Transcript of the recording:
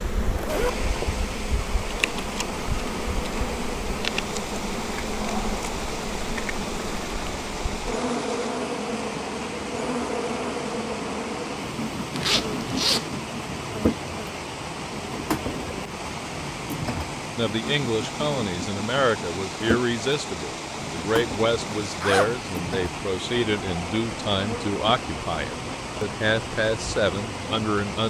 Of the English colonies in America was irresistible. The Great West was theirs, and they proceeded in due time to occupy it. At 7:30, under an